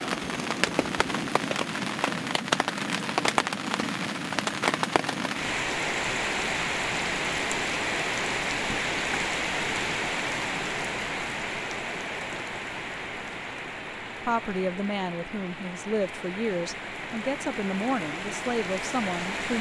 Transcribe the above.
Property of the man with whom he has lived for years, and gets up in the morning the slave of someone whom